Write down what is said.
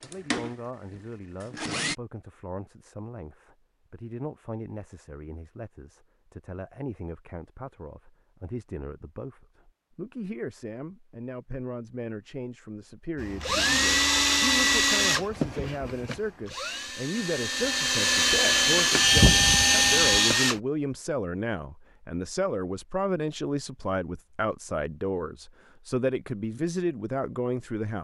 Lady Ongar and his early love had spoken to Florence at some length, but he did not find it necessary in his letters to tell her anything of Count Pateroff and his dinner at the Beaufort. Looky here, Sam. And now Penrod's manner changed from the superior to the eager. You look what kind of horses they have in a circus, and you bet a circus has the best horses going. That barrel was in the Williams cellar now, and the cellar was providentially supplied with outside doors, so that it could be visited without going through the house.